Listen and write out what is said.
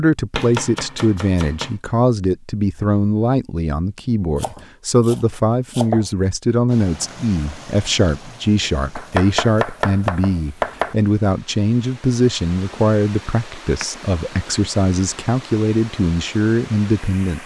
In order to place it to advantage, he caused it to be thrown lightly on the keyboard, so that the 5 fingers rested on the notes E, F sharp, G sharp, A sharp, and B, and without change of position required the practice of exercises calculated to ensure independence.